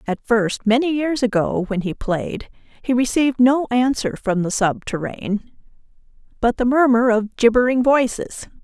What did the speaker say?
At first, many years ago when he played, he received no answer from the subterrane, but the murmur of gibbering voices.